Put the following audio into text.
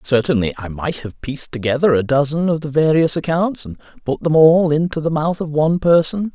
Certainly I might have pieced together a dozen of the various accounts and put them all into the mouth of one person.